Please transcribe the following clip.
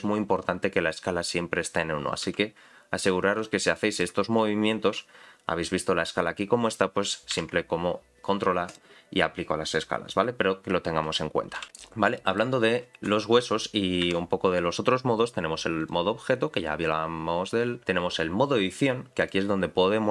muy importante que la escala siempre esté en 1, así que aseguraros que si hacéis estos movimientos, habéis visto la escala aquí como está, pues simple como controlar y aplico las escalas, ¿vale? Pero que lo tengamos en cuenta, ¿vale? Hablando de los huesos y un poco de los otros modos, tenemos el modo objeto, que ya hablamos de él, tenemos el modo edición, que aquí es donde podemos